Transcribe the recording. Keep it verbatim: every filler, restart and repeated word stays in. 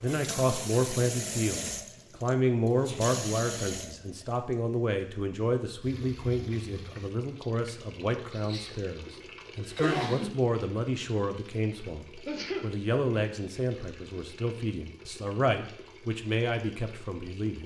Then I crossed more planted fields, climbing more barbed wire fences and stopping on the way to enjoy the sweetly quaint music of a little chorus of white-crowned sparrows, and skirted once more the muddy shore of the cane swamp, where the yellowlegs and sandpipers were still feeding, a right which may I be kept from believing.